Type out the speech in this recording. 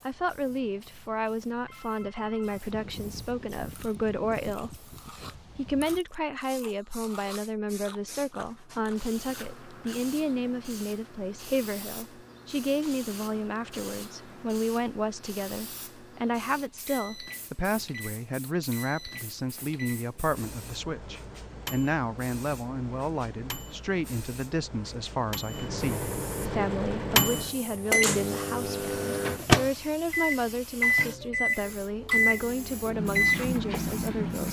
I felt relieved, for I was not fond of having my productions spoken of, for good or ill. He commended quite highly a poem by another member of the circle, on Pentucket, the Indian name of his native place, Haverhill. She gave me the volume afterwards, when we went west together, and I have it still. The passageway had risen rapidly since leaving the apartment of the switch, and now ran level and well lighted, straight into the distance as far as I could see. Family, of which she had really been the housebound. The return of my mother to my sisters at Beverly, and my going to board among strangers as other girls